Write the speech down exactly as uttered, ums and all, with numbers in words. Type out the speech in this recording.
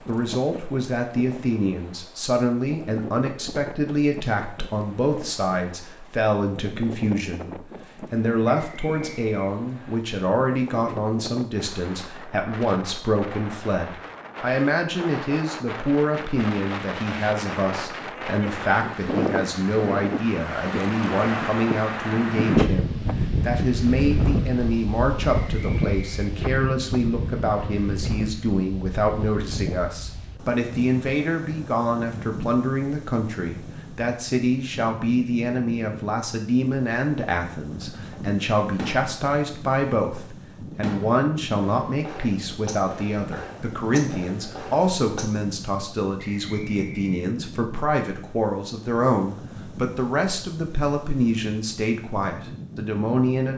The result was that the Athenians, suddenly and unexpectedly attacked on both sides, fell into confusion, and their left towards Eion, which had already got on some distance, at once broke and fled. I imagine it is the poor opinion that he has of us, and the fact that he has no idea of any one coming out to engage him, that has made the enemy march up to the place and carelessly look about him as he is doing without noticing us. But if the invader be gone after plundering the country, that city shall be the enemy of Lacedaemon and Athens, and shall be chastised by both, and one shall not make peace without the other. The Corinthians also commenced hostilities with the Athenians for private quarrels of their own, but the rest of the Peloponnesians stayed quiet. The Domonian